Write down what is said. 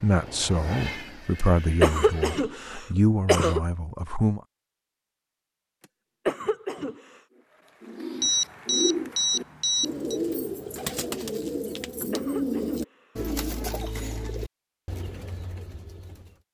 "Not so," replied the young dwarf. "You are a rival of whom